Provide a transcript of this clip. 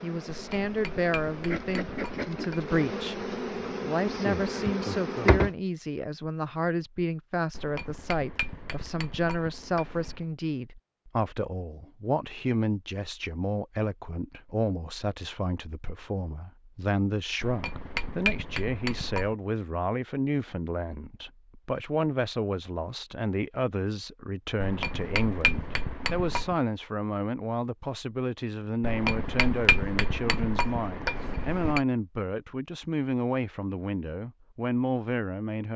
He was a standard-bearer leaping into the breach. Life never seems so clear and easy as when the heart is beating faster at the sight of some generous self-risking deed. After all, what human gesture more eloquent or more satisfying to the performer than this shrug? The next year he sailed with Raleigh for Newfoundland, but one vessel was lost and the others returned to England. There was silence for a moment while the possibilities of the name were turned over in the children's minds. Emmeline and Bert were just moving away from the window when Morlvera made her